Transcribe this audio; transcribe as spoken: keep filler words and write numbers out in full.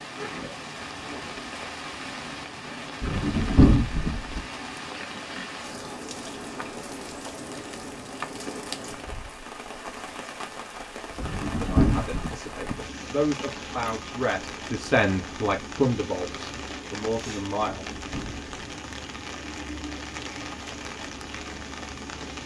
Those about rest descend like thunderbolts for more than a mile.